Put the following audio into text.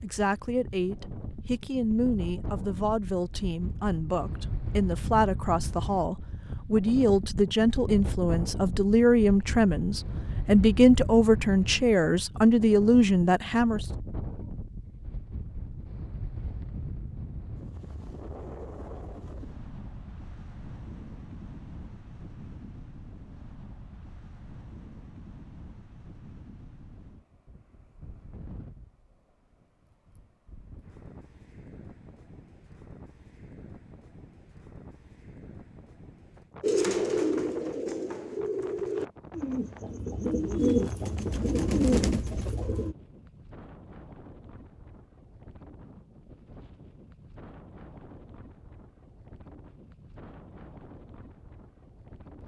Exactly at 8, Hickey and Mooney of the vaudeville team, unbooked, in the flat across the hall, would yield to the gentle influence of delirium tremens and begin to overturn chairs under the illusion that Hammerstone